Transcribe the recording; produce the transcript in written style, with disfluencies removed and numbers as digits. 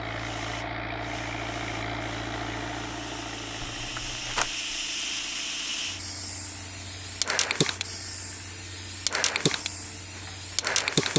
(no speech)